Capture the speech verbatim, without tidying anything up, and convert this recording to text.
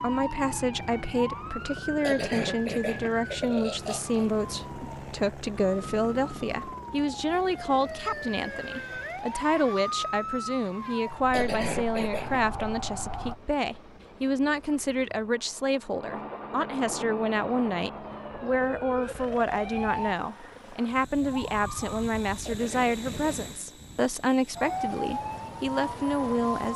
On my passage, I paid particular attention to the direction which the steamboats took to go to Philadelphia. He was generally called Captain Anthony, a title which, I presume, he acquired by sailing a craft on the Chesapeake Bay. He was not considered a rich slaveholder. Aunt Hester went out one night, where or for what I do not know, and happened to be absent when my master desired her presence. Thus, unexpectedly, he left no will as